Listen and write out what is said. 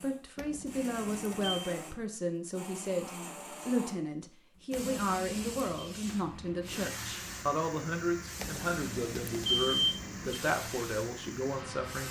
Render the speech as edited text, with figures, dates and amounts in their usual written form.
But Fray Sibylla was a well-bred person, so he said, "Lieutenant, here we are in the world, not in the church." Not all the hundreds and hundreds of them deserve that poor devil should go on suffering